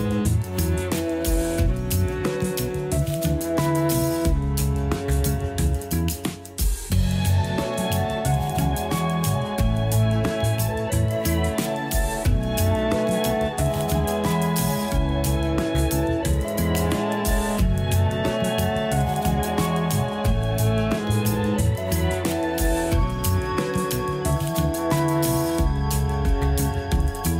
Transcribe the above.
(no speech)